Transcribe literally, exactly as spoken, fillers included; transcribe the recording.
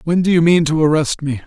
When do you mean to arrest me?